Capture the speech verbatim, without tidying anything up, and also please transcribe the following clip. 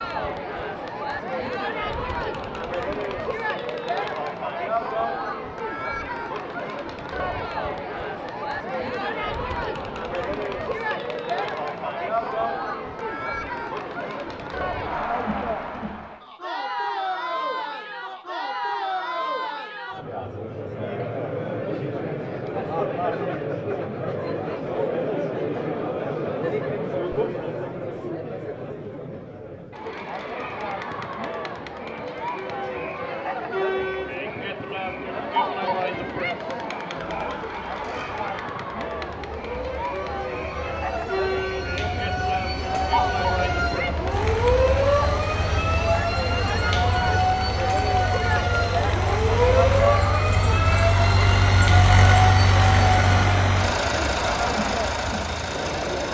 (no speech)